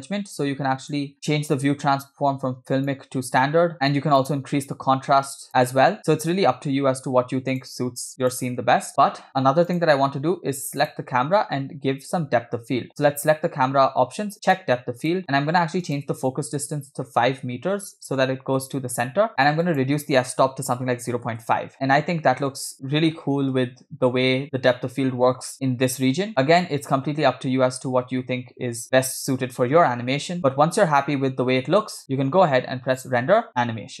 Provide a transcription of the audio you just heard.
So you can actually change the view transform from filmic to standard, and you can also increase the contrast as well. So it's really up to you as to what you think suits your scene the best. But another thing that I want to do is select the camera and give some depth of field. So let's select the camera options, check depth of field, and I'm going to actually change the focus distance to 5 meters so that it goes to the center, and I'm going to reduce the f-stop to something like 0.5. And I think that looks really cool with the way the depth of field works in this region. Again, it's completely up to you as to what you think is best suited for your animation. But once you're happy with the way it looks, you can go ahead and press render animation.